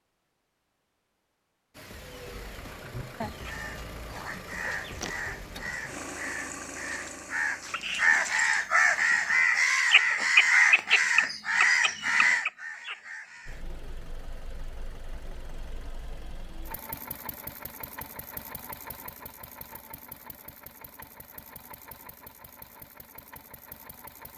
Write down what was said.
(no speech)